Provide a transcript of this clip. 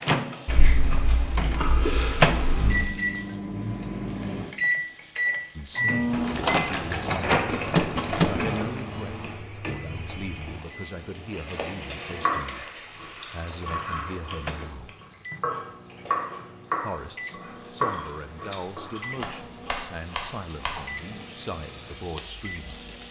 I had no regret that I was leaving because I could hear her breathing close to me, as I can hear her now. Forests, sombre and dull, stood motionless and silent on each side of the broad stream.